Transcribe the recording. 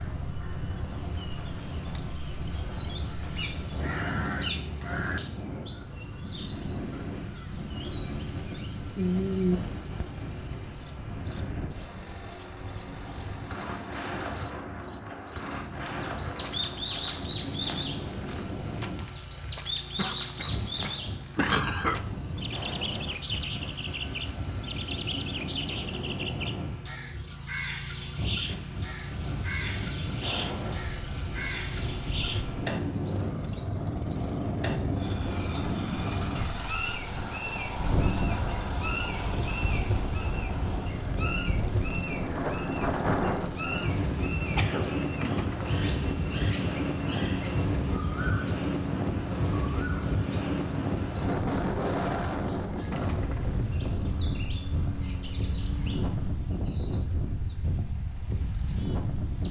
(no speech)